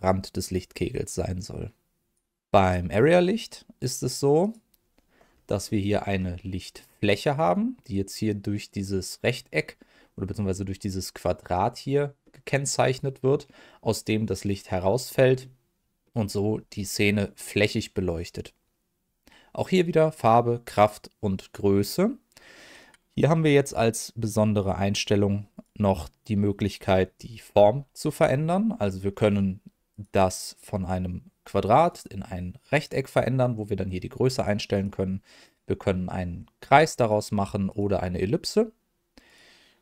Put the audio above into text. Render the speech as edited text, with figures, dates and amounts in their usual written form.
Rand des Lichtkegels sein soll. Beim Area-Licht ist es so, dass wir hier eine Lichtfläche haben, die jetzt hier durch dieses Rechteck oder beziehungsweise durch dieses Quadrat hier gekennzeichnet wird, aus dem das Licht herausfällt und so die Szene flächig beleuchtet. Auch hier wieder Farbe, Kraft und Größe. Hier haben wir jetzt als besondere Einstellung noch die Möglichkeit, die Form zu verändern. Also wir können das von einem Quadrat in ein Rechteck verändern, wo wir dann hier die Größe einstellen können. Wir können einen Kreis daraus machen oder eine Ellipse.